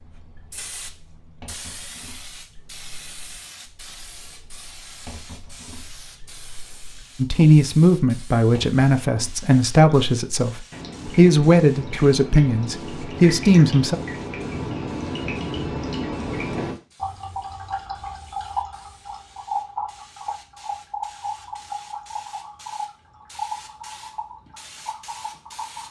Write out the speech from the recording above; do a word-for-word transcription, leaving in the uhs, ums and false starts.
Spontaneous movement by which it manifests and establishes itself. He is wedded to his opinions. He esteems himself.